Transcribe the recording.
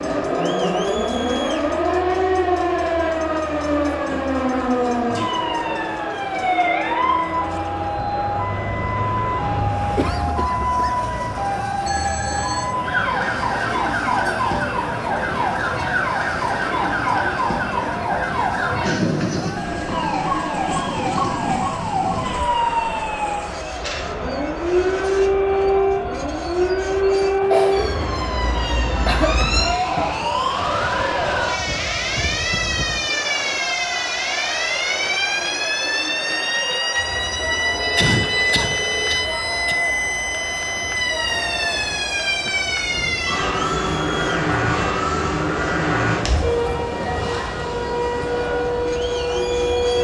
(no speech)